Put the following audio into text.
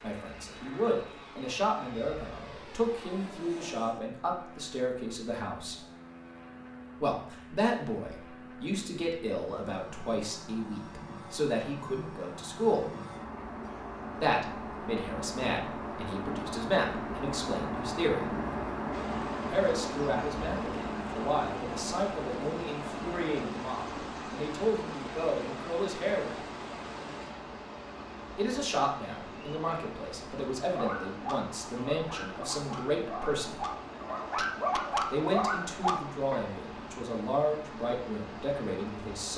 my friend said he would, and the shopman thereupon took him through the shop and up the staircase of the house. Well, that boy used to get ill about twice a week, so that he couldn't go to school. That made Harris mad, and he produced his map and explained his theory. Harris drew out his map again for a while, but the sight of it only infuriated the mob, and they told him to go and curl his hair away. It is a shop now in the marketplace, but it was evidently once the mansion of some great person. They went into the drawing room, which was a large, bright room decorated with a